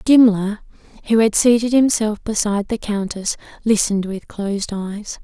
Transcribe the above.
Gimler, who had seated himself beside the Countess, listened with closed eyes.